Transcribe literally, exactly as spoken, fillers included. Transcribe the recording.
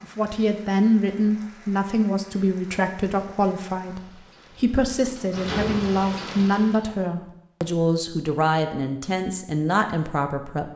Of what he had then written nothing was to be retracted or qualified. He persisted in having loved none but her. Individuals who derive an intense and not improper pre-